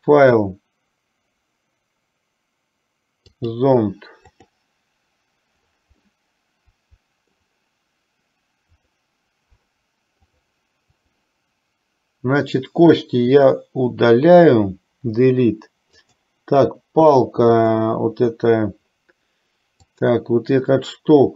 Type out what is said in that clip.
Файл зонд. Значит, кости я удаляю. Delete. Так, палка вот это. Так, вот этот сток.